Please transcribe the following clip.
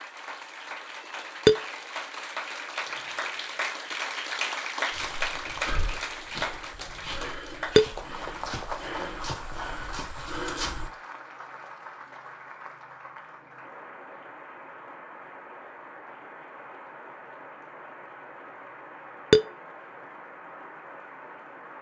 (no speech)